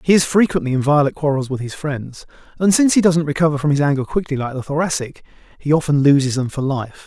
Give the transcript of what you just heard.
He is frequently in violent quarrels with his friends, and since he doesn't recover from his anger quickly like the thoracic, he often loses them for life.